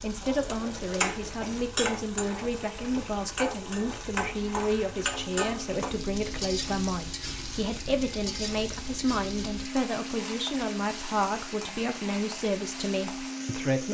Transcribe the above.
Instead of answering, he suddenly put his embroidery back in the basket and moved the machinery of his chair so as to bring it close by mine. He had evidently made up his mind, and further opposition on my part would be of no service to me. Threaten?